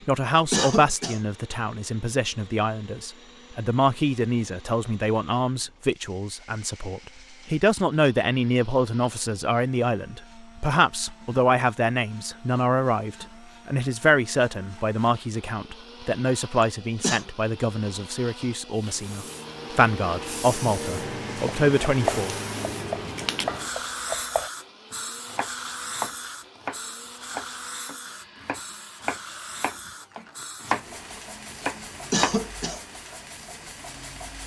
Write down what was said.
Not a house or bastion of the town is in possession of the islanders, and the Marquis de Niza tells me they want arms, victuals and support. He does not know that any Neapolitan officers are in the island. Perhaps, although I have their names, none are arrived, and it is very certain, by the Marquis's account, that no supplies have been sent by the governors of Syracuse or Messina. Vanguard, off Malta, October 24.